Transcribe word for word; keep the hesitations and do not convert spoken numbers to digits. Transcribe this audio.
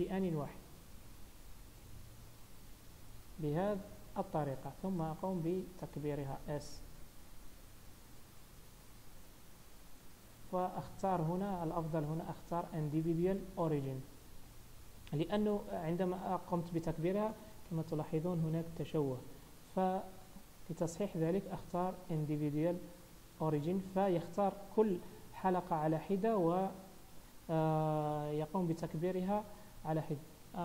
في آن واحد بهذه الطريقة، ثم أقوم بتكبيرها اس، فأختار هنا الأفضل هنا أختار individual origin، لأنه عندما قمت بتكبيرها كما تلاحظون هناك تشوه، فلتصحيح ذلك أختار individual origin، فيختار كل حلقة على حدة ويقوم بتكبيرها على حدة.